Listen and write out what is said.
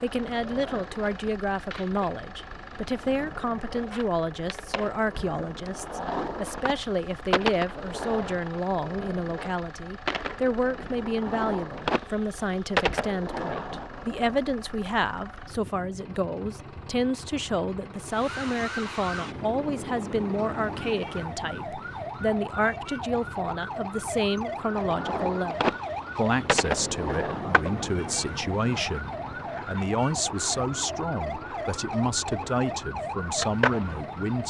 They can add little to our geographical knowledge, but if they are competent zoologists or archaeologists, especially if they live or sojourn long in a locality, their work may be invaluable from the scientific standpoint. The evidence we have, so far as it goes, tends to show that the South American fauna always has been more archaic in type than the Arctogaeal fauna of the same chronological level. Access to it owing to its situation, and the ice was so strong that it must have dated from some remote winter.